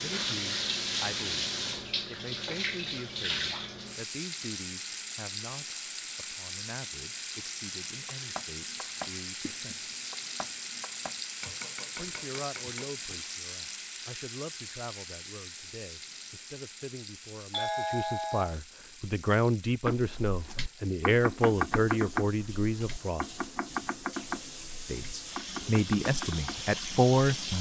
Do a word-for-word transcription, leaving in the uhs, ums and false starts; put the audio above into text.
Critically, I believe it may safely be affirmed that these duties have not, upon an average, exceeded in any state three percent. Pre-Purot or no pre-Purot, I should love to travel that road today instead of sitting before a Massachusetts fire with the ground deep under snow and the air full of thirty or forty degrees of frost. States may be estimated at four